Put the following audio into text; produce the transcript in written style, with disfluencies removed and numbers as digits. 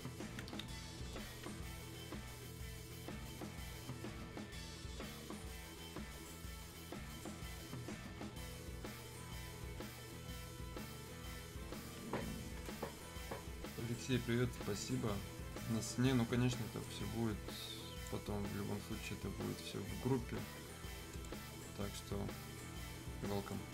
Алексей, привет, спасибо. Не, ну конечно, это все будет потом, в любом случае, это будет все в группе. Так что, welcome.